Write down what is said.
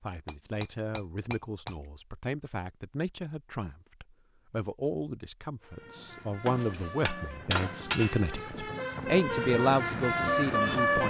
5 minutes later, rhythmical snores proclaimed the fact that nature had triumphed over all the discomforts of one of the worst beds in Connecticut. Ain't to be allowed to go to sea on Blue Point.